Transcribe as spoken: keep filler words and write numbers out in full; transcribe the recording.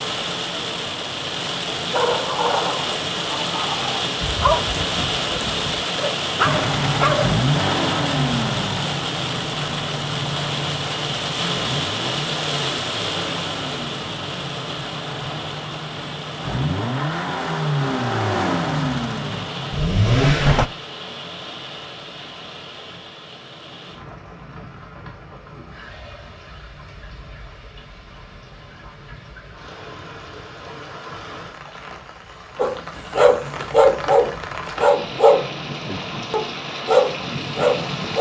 (no speech)